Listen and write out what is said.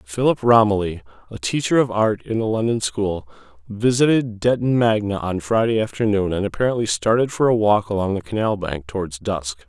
Philip Romilly, a teacher of art in a London school, visited Detton Magna on Friday afternoon and apparently started for a walk along the canal bank towards dusk.